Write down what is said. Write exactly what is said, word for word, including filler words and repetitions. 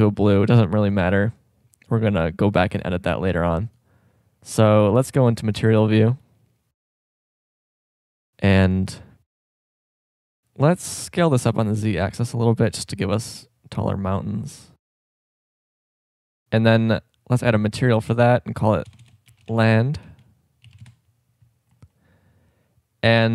go blue. It doesn't really matter. We're going to go back and edit that later on. So let's go into material view. And let's scale this up on the z-axis a little bit just to give us taller mountains. And then let's add a material for that and call it land. And